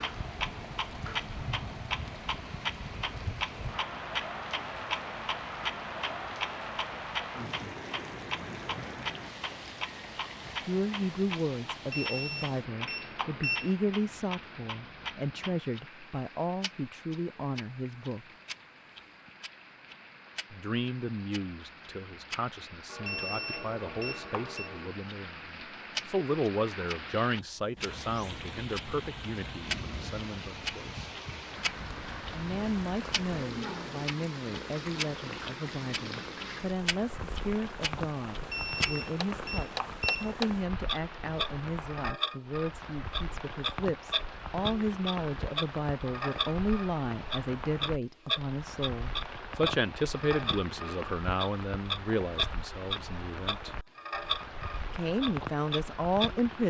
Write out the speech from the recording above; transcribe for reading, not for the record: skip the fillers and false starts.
Pure Hebrew words of the Old Bible would be eagerly sought for and treasured by all who truly honor his book. Dreamed and mused till his consciousness seemed to occupy the whole space of the woodland around him. So little was there of jarring sight or sound to hinder perfect unity with the sentiment of the place. A man might know by memory every letter of the Bible, but unless the Spirit of God were in his heart, helping him to act out in his life the words he repeats with his lips, all his knowledge of the Bible would only lie as a dead weight upon his soul. Such anticipated glimpses of her now and then realized themselves in the event. Came, he found us all in prison.